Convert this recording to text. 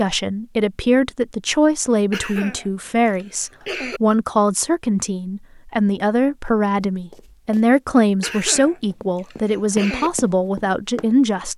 discussion, it appeared that the choice lay between two fairies, one called Serpentine and the other Parademy, and their claims were so equal that it was impossible without injustice